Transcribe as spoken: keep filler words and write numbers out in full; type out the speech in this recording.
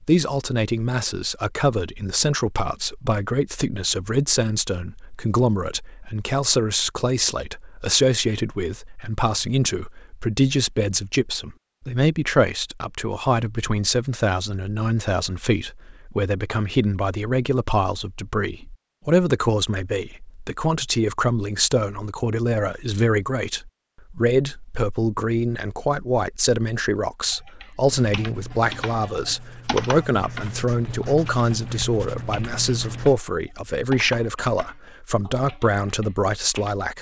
These alternating masses are covered in the central parts by a great thickness of red sandstone, conglomerate, and calcareous clay slate, associated with, and passing into, prodigious beds of gypsum. They may be traced up to a height of between seven thousand and nine thousand feet, where they become hidden by the irregular piles of debris. Whatever the cause may be, the quantity of crumbling stone on the Cordillera is very great. Red, purple, green, and quite white sedimentary rocks, alternating with black lavas, were broken up and thrown into all kinds of disorder by masses of porphyry of every shade of colour, from dark brown to the brightest lilac.